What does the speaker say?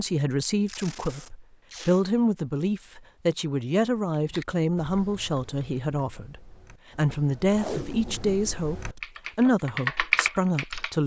he had received from Quilp filled him with the belief that she would yet arrive to claim the humble shelter he had offered, and from the death of each day's hope another hope sprung up to